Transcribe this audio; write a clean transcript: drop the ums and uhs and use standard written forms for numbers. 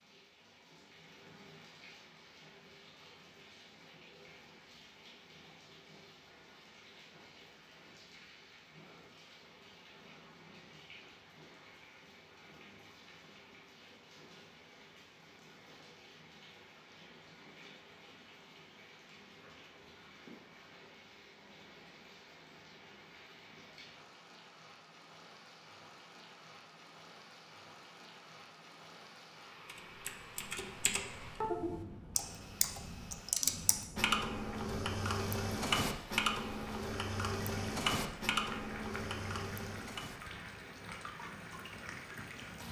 (no speech)